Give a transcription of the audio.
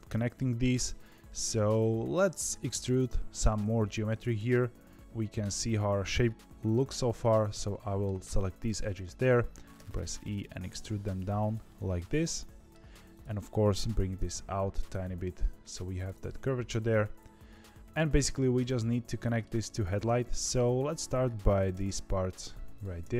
connecting these. So let's extrude some more geometry here. We can see how our shape looks so far. So I will select these edges there, press E and extrude them down like this. And of course bring this out a tiny bit so we have that curvature there. And basically we just need to connect this to headlight. So let's start by these parts right there.